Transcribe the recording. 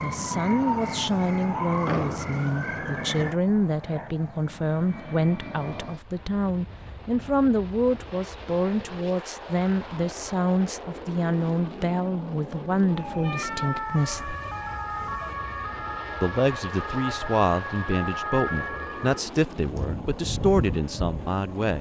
The sun was shining gloriously. The children that had been confirmed went out of the town, and from the wood was borne towards them the sounds of the unknown bell with wonderful distinctness. The legs of the 3 swathed and bandaged boatmen. Not stiff they were, but distorted in some odd way.